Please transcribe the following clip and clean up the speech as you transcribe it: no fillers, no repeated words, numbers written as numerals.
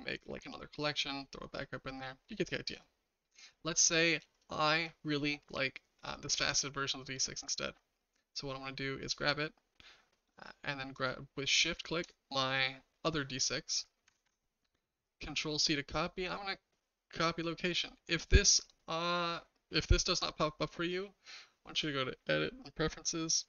make like another collection, throw it back up in there. You get the idea. Let's say I really like this faceted version of the V6 instead. So what I'm going to do is grab it and then grab with shift click my other D6. Control C to copy. I'm going to copy location. If this does not pop up for you, I want you to go to Edit and Preferences,